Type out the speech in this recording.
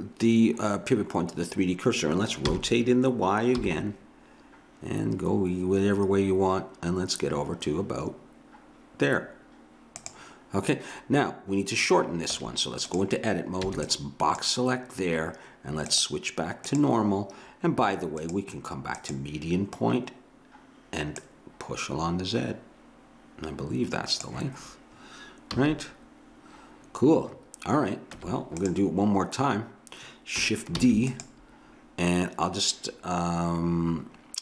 the pivot point to the 3D cursor, and let's rotate in the Y again and go whatever way you want, and let's get over to about there. Okay, now we need to shorten this one, so let's go into edit mode, let's box select there, and let's switch back to normal. And by the way, we can come back to median point and push along the Z. And I believe that's the length, right? Cool. All right, well, we're going to do it one more time. Shift D, and I'll just